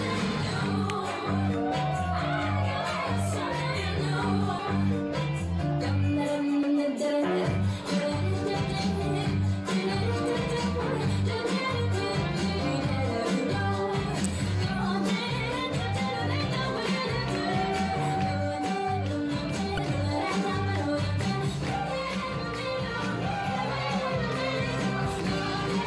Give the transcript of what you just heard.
(no speech)